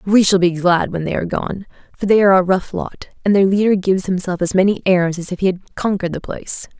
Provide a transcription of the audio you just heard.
We shall be glad when they are gone, for they are a rough lot, and their leader gives himself as many airs as if he had conquered the place.